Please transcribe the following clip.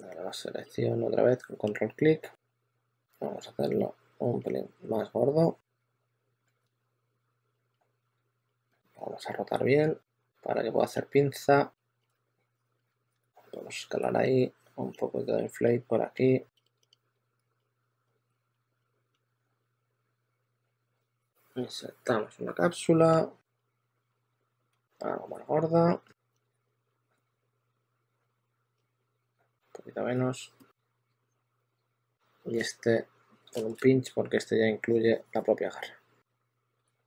Ahora la selecciono otra vez con control clic. Vamos a hacerlo un pelín más gordo. Vamos a rotar bien para que pueda hacer pinza. Vamos a escalar ahí, un poquito de inflate por aquí. Insertamos una cápsula, algo más gorda, un poquito menos, y este con un pinch porque este ya incluye la propia garra.